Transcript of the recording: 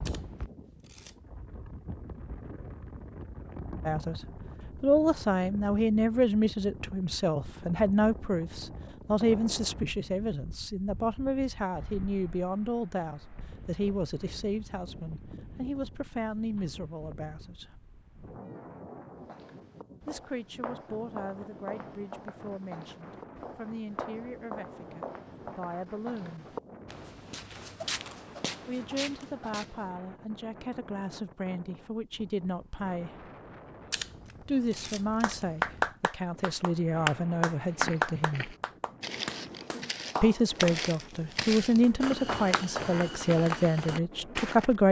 about it. But all the same, though he never admitted it to himself, and had no proofs, not even suspicious evidence, in the bottom of his heart he knew beyond all doubt that he was a deceived husband, and he was profoundly miserable about it. This creature was brought over the great bridge before mentioned, from the interior of Africa, by a balloon. We adjourned to the bar parlour, and Jack had a glass of brandy, for which he did not pay. "Do this for my sake," the Countess Lidia Ivanovna had said to him. The Petersburg doctor, who was an intimate acquaintance of Alexey Alexandrovitch, took up a great